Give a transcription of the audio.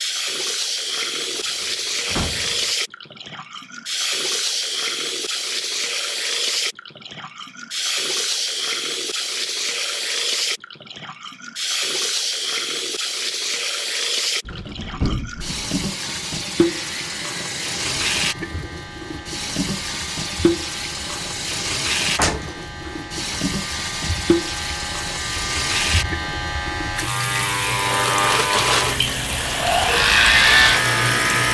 (no speech)